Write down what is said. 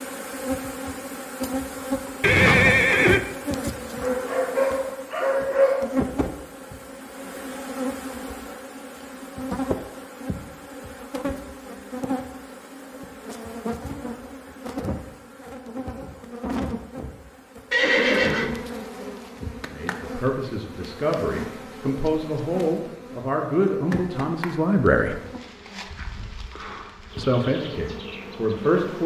Purposes of discovery compose the whole of our good Uncle Thomas's library. Self-educated. For the first